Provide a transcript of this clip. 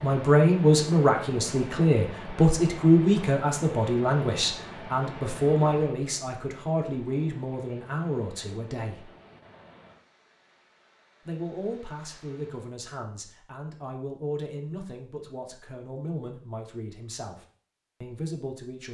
My brain was miraculously clear, but it grew weaker as the body languished, and before my release I could hardly read more than an hour or two a day. They will all pass through the Governor's hands, and I will order in nothing but what Colonel Milman might read himself. Being visible to each